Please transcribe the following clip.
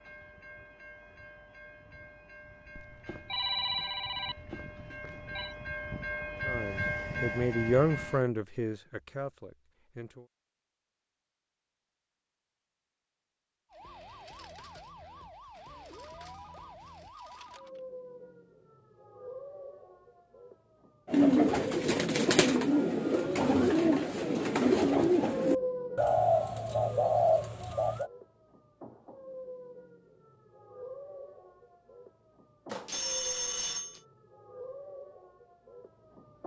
Time had made a young friend of his, a Catholic, into